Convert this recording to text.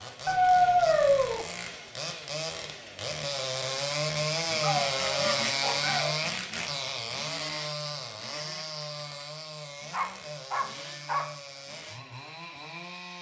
(no speech)